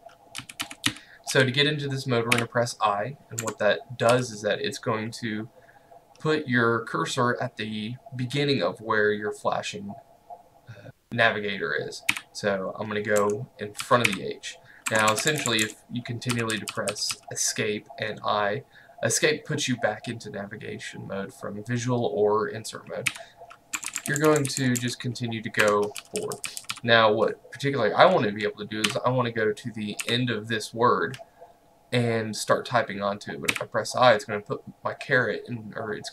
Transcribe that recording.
So to get into this mode, we're going to press I, and what that does is that it's going to put your cursor at the beginning of where your flashing navigator is. So I'm going to go in front of the H. Now essentially, if you continually press escape and I, escape puts you back into navigation mode from visual or insert mode. You're going to just continue to go forward. Now what particularly I want to be able to do is I want to go to the end of this word and start typing onto it. But if I press I, it's going to put my caret in, or it's